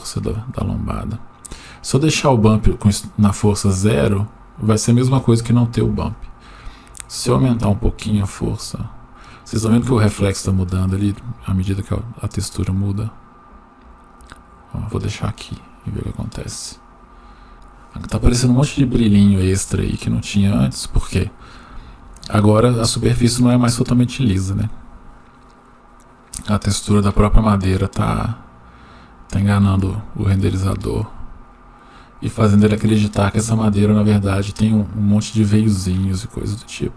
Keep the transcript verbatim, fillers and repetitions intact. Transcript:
força da, da lombada. Se eu deixar o bump com, na força zero, vai ser a mesma coisa que não ter o bump. Se eu aumentar um pouquinho a força, vocês estão vendo que o reflexo está mudando ali à medida que a, a textura muda. Ó, vou deixar aqui e ver o que acontece. Tá aparecendo um monte de brilhinho extra aí que não tinha antes, porque agora a superfície não é mais totalmente lisa, né? A textura da própria madeira tá, tá enganando o renderizador e fazendo ele acreditar que essa madeira na verdade tem um, um monte de veiozinhos e coisas do tipo.